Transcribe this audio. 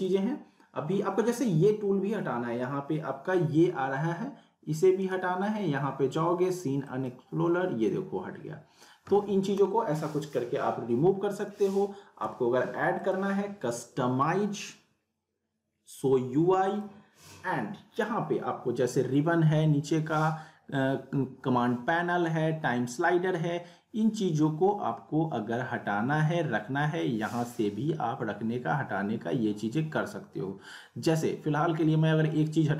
चीजें हैं। अभी आपको जैसे ये टूल भी हटाना है, यहाँ पे आपका ये आ रहा है, इसे भी हटाना है। यहाँ पे जाओगे सीन अनएक्सप्लोरर, ये देखो हट गया। तो इन चीजों को ऐसा कुछ करके आप रिमूव कर सकते हो। आपको अगर ऐड करना है कस्टमाइज सो यूआई, एंड यहाँ पे आपको जैसे रिबन है, नीचे का कमांड पैनल है, टाइम स्लाइडर है, इन चीजों को आपको अगर हटाना है, रखना है, यहाँ से भी आप रखने का, हटाने का ये चीजें कर सकते हो। जैसे फिलहाल के लिए मैं अगर एक चीज